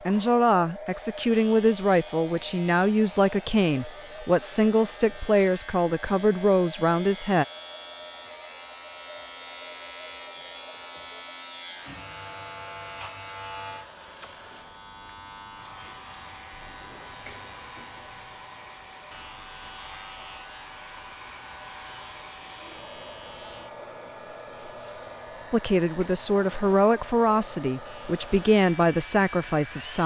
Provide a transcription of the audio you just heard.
Enjolras, executing with his rifle, which he now used like a cane, what single-stick players call the covered rose round his head. Complicated with a sort of heroic ferocity which began by the sacrifice of